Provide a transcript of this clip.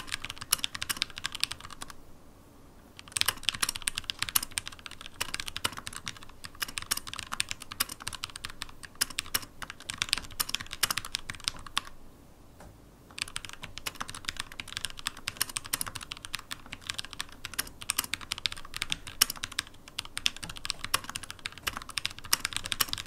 (no speech)